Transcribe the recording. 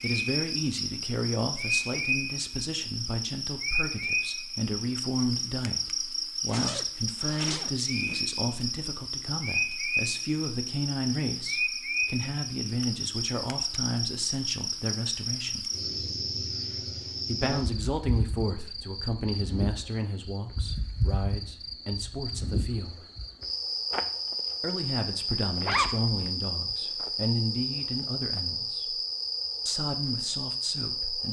It is very easy to carry off a slight indisposition by gentle purgatives and a reformed diet, whilst confirmed disease is often difficult to combat, as few of the canine race can have the advantages which are oft-times essential to their restoration. He bounds exultingly forth to accompany his master in his walks, rides, and sports of the field. Early habits predominate strongly in dogs, and indeed in other animals. Sodden with soft soap and